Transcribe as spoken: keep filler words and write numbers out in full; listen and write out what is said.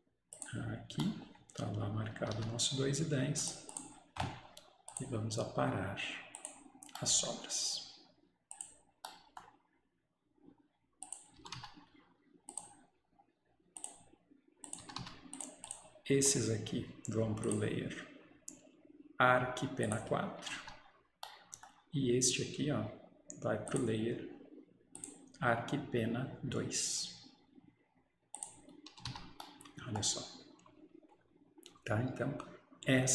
Aqui, está lá marcado o nosso dois e dez. E vamos aparar as sobras. Esses aqui vão para o layer Arc Pena quatro. E este aqui, ó, vai para o layer Arc Pena dois. Olha só. Tá? Então, essa